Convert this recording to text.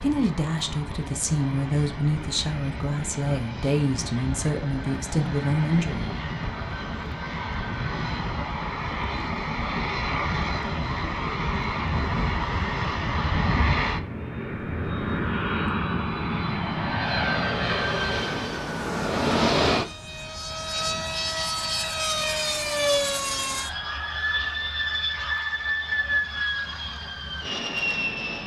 Kennedy dashed over to the scene where those beneath the shower of glass lay, dazed and uncertain of the extent of their own injury.